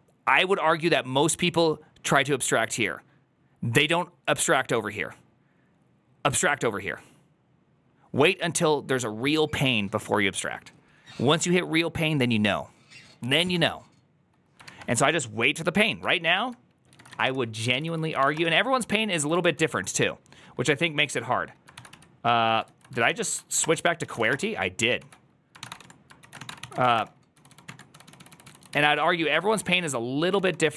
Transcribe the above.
I would argue that most people try to abstract here. They don't abstract over here. Abstract over here. Wait until there's a real pain before you abstract. Once you hit real pain, then you know. Then you know. And so I just wait for the pain. Right now, I would genuinely argue, and everyone's pain is a little bit different too, which I think makes it hard. Did I just switch back to QWERTY? I did. And I'd argue everyone's pain is a little bit different.